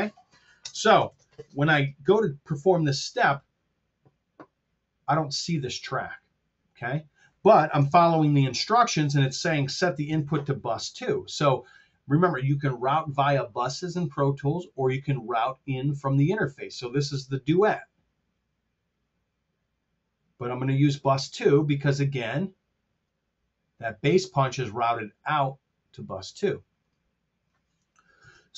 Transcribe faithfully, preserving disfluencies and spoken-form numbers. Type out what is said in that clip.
Okay? So when I go to perform this step, I don't see this track. Okay? But I'm following the instructions, and it's saying set the input to bus two. So remember, you can route via buses in Pro Tools, or you can route in from the interface. So this is the duet. But I'm going to use bus two because, again, that bass punch is routed out to bus two.